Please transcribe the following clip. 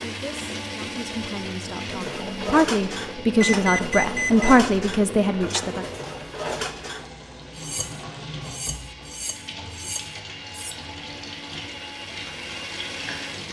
His companion stopped talking, partly because she was out of breath, and partly because they had reached the back.